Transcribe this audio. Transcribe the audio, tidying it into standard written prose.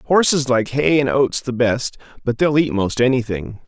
Horses like hay and oats the best, but they'll eat most anything.